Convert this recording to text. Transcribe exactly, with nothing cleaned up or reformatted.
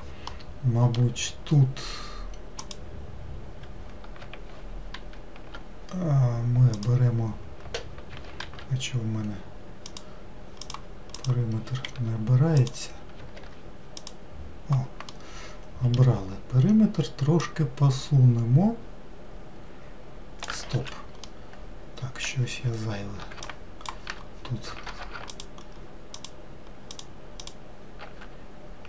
Мабуть, тут ми беремо, а що в мене периметр не обирається. О, обрали. Периметр трошки посунемо. Стоп. Так, щось я зайве тут.